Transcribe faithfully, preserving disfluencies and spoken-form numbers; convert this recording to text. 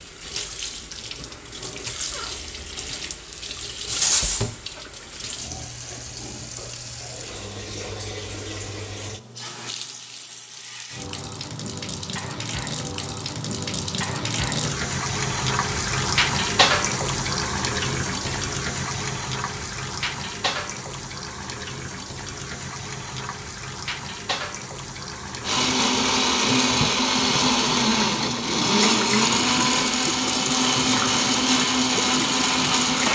(no speech)